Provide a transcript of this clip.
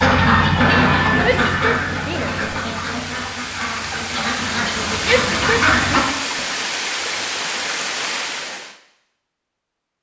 This is Christina. This is Christina.